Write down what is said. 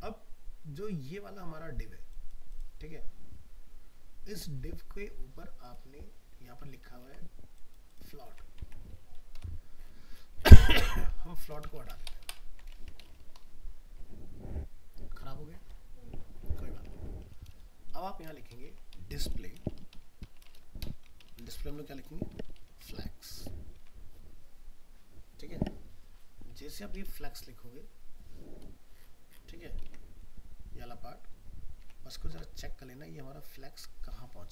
अब जो ये वाला हमारा डिव है, ठीक है, इस डिव के ऊपर आपने यहाँ पर लिखा हुआ है फ्लॉट। हम फ्लॉट को हटा देते हैं, खराब हो गया, कोई बात नहीं। अब आप यहाँ लिखेंगे डिस्प्ले, डिस्प्ले हम लोग क्या लिखेंगे, फ्लैक्स, ठीक है। जैसे आप ये फ्लैक्स लिखोगे, ठीक है, ये वाला पार्ट, उसको जरा चेक कर लेना ये हमारा फ्लैक्स कहाँ पहुँचा।